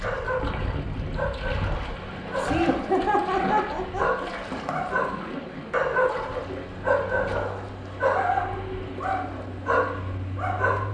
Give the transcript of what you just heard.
(no speech)